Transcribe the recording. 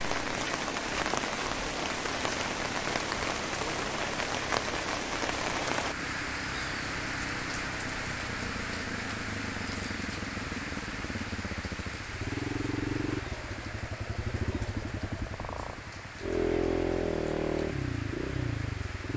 (no speech)